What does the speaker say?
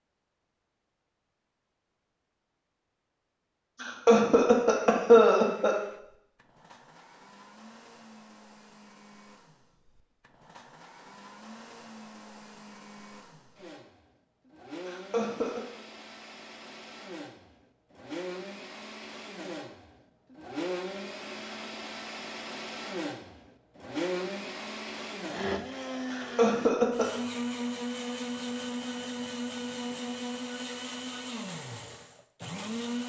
(no speech)